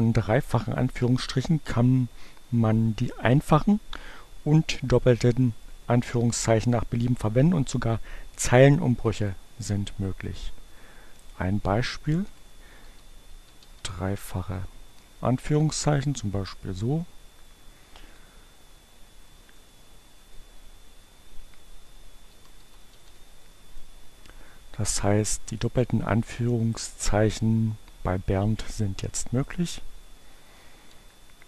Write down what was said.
In dreifachen Anführungsstrichen kann man die einfachen und doppelten Anführungszeichen nach Belieben verwenden und sogar Zeilenumbrüche sind möglich. Ein Beispiel: dreifache Anführungszeichen, zum Beispiel so. Das heißt, die doppelten Anführungszeichen bei Bernd sind jetzt möglich.